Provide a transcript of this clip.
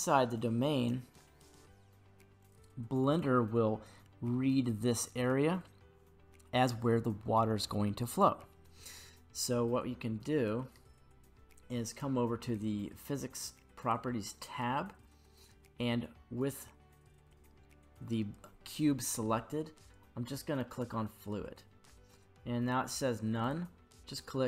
inside the domain, Blender will read this area as where the water is going to flow. So what you can do is come over to the Physics Properties tab, and with the cube selected, I'm just going to click on Fluid. And now it says None. Just click